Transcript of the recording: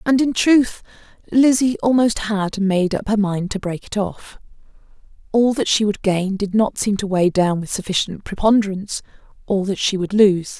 and in truth, Lizzie almost had made up her mind to break it off. All that she would gain did not seem to weigh down with sufficient preponderance all that she would lose.